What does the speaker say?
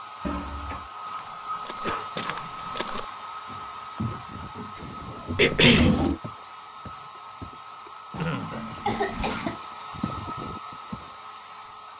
(no speech)